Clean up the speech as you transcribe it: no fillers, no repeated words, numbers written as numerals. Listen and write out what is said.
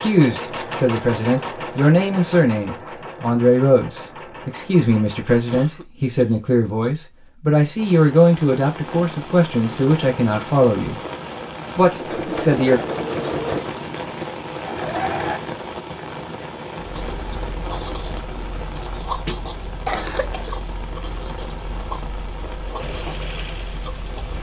Excuse, said the President. Your name and surname? Andre Rhodes. Excuse me, Mr. President, he said in a clear voice, but I see you are going to adopt a course of questions through which I cannot follow you. What? Said the